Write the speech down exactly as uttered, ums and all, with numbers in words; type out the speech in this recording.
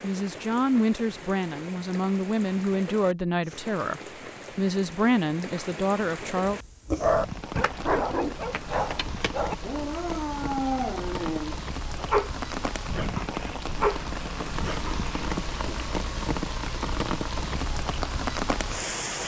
Missus John Winters Brannan was among the women who endured the Night of Terror. Missus Brannan is the daughter of Charles.